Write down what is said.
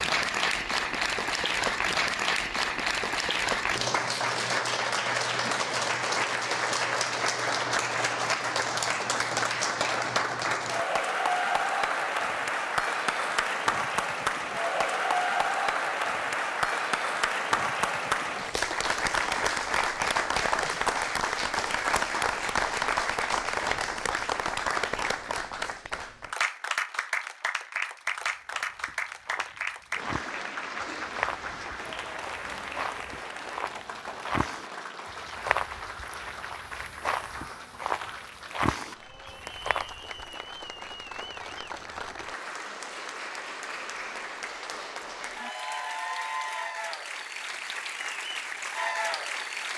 (no speech)